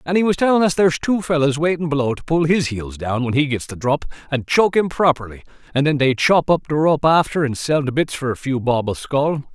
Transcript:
And he was telling us there's 2 fellas waiting below to pull his heels down when he gets the drop and choke him properly, and then they chop up the rope after and sell the bits for a few bob a skull.